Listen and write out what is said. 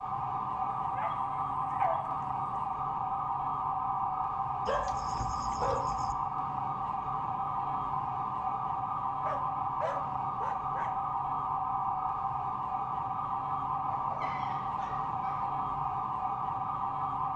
(no speech)